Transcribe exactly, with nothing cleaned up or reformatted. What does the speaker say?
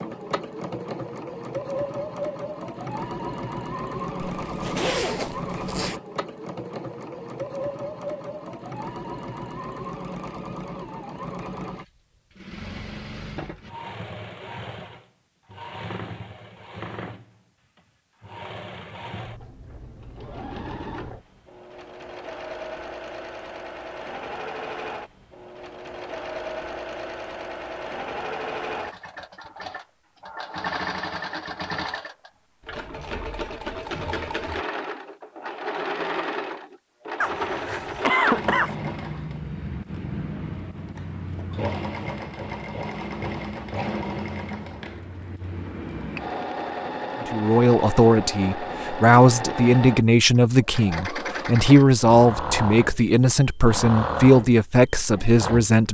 Royal authority roused the indignation of the king, and he resolved to make the innocent person feel the effects of his resentment.